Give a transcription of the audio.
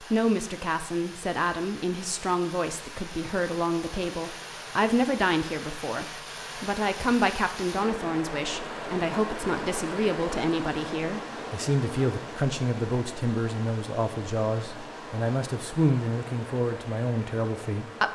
"No, Mr. Casson," said Adam, in his strong voice that could be heard along the table. "I've never dined here before, but I come by Captain Donnithorne's wish, and I hope it's not disagreeable to anybody here." I seemed to feel the crunching of the boat's timbers in those awful jaws, and I must have swooned in looking forward to my own terrible fate.